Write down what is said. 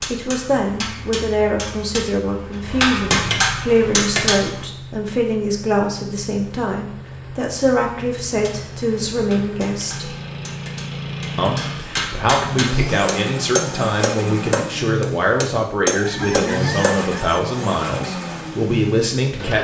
It was then, with an air of considerable confusion, clearing his throat and filling his glass at the same time, that Sir Ratcliffe said to his remaining guest: how can we pick out any certain time when we can be sure that wireless operators within a zone of 1,000 miles will be listening to Cat